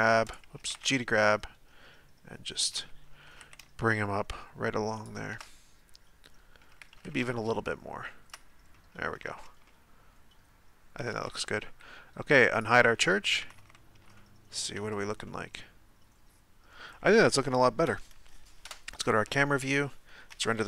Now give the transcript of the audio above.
grab, G to grab, and just bring them up right along there. Maybe even a little bit more. There we go. I think that looks good. Okay, unhide our church. Let's see, what are we looking like? I think that's looking a lot better. Let's go to our camera view. Let's render